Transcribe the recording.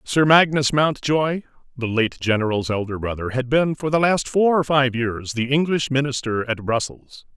Sir Magnus Mountjoy, the late general's elder brother, had been for the last 4 or 5 years the English minister at Brussels.